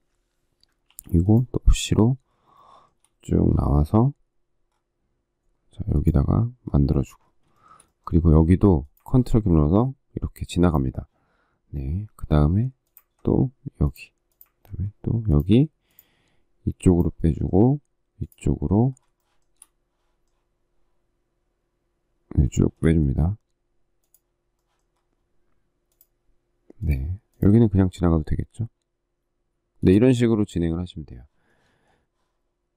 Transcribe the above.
그리고 또 푸시로 쭉 나와서 자, 여기다가 만들어주고, 그리고 여기도 컨트롤 키 눌러서 이렇게 지나갑니다. 네, 그 다음에 또 여기, 그 다음에 또 여기 이쪽으로 빼주고 이쪽으로 네, 쭉 빼줍니다. 네, 여기는 그냥 지나가도 되겠죠? 네, 이런 식으로 진행을 하시면 돼요.